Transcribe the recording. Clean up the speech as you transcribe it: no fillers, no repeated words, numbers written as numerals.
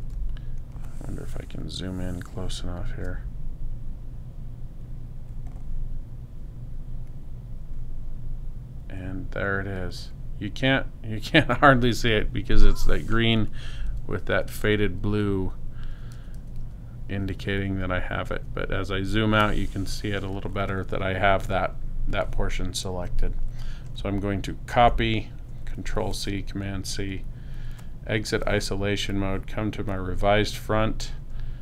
I wonder if I can zoom in close enough here. And there it is. You can't hardly see it because it's that green with that faded blue indicating that I have it. But as I zoom out, you can see it a little better that I have that portion selected. So I'm going to copy, Control C, Command C, exit isolation mode, come to my revised front,